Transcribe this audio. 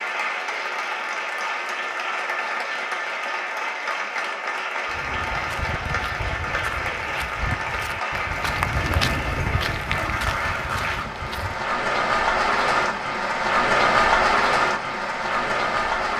(no speech)